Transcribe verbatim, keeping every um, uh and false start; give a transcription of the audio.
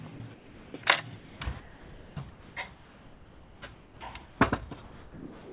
(no speech)